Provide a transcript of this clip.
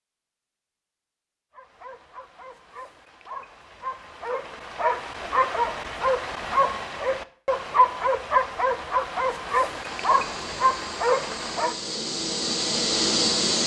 (no speech)